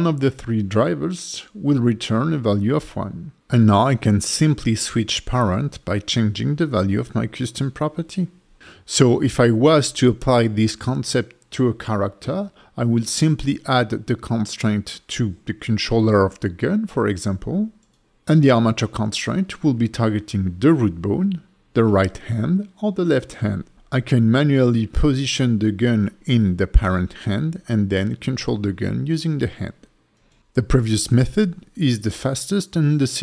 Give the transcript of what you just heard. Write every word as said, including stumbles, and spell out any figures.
one of the three drivers will return a value of one. And now I can simply switch parent by changing the value of my custom property. So if I was to apply this concept to a character, I will simply add the constraint to the controller of the gun, for example, and the armature constraint will be targeting the root bone, the right hand, or the left hand. I can manually position the gun in the parent hand and then control the gun using the hand. The previous method is the fastest and the